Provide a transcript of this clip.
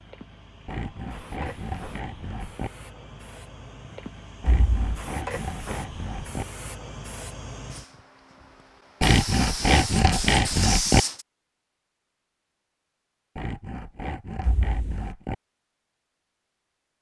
(no speech)